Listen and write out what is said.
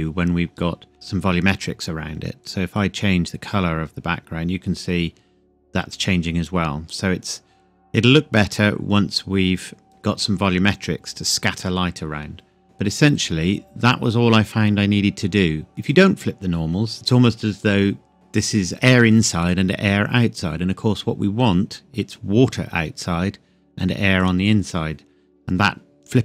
when we've got some volumetrics around it. So if I change the color of the background, you can see that's changing as well. So it'll look better once we've got some volumetrics to scatter light around. But essentially, that was all I found I needed to do. If you don't flip the normals, it's almost as though this is air inside and air outside. And of course, what we want, it's water outside and air on the inside. And that